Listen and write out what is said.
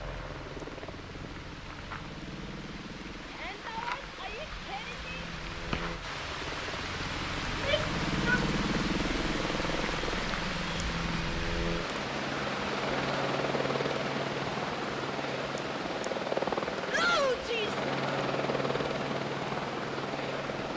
(no speech)